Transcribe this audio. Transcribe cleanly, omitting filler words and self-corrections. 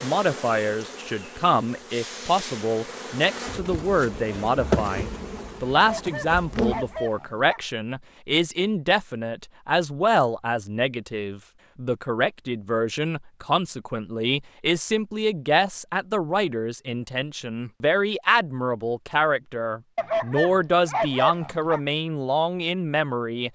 Modifiers should come, if possible, next to the word they modify. The last example before correction is indefinite as well as negative. The corrected version, consequently, is simply a guess at the writer's intention. Very admirable character. Nor does Bianca remain long in memory,